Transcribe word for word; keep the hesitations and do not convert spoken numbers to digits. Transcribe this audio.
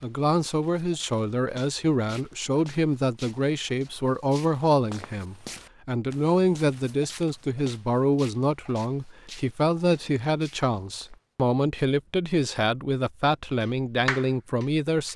A glance over his shoulder as he ran showed him that the gray shapes were overhauling him, and knowing that the distance to his burrow was not long, he felt that he had a chance. The moment he lifted his head with a fat lemming dangling from either side,